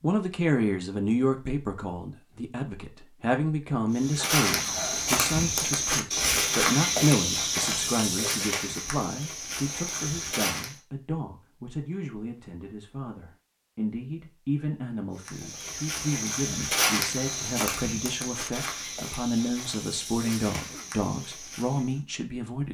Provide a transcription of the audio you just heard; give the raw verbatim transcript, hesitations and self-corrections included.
One of the carriers of a New York paper called The Advocate, having become indisposed, his son took his place, but not knowing the subscribers to get the supply, he took for his guide a dog which had usually attended his father. Indeed, even animal food, chiefly were given, is said to have a prejudicial effect upon the nose of a sporting dog. Dogs, raw meat should be avoided.